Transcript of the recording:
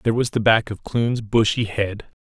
There was the back of Clune's bushy head.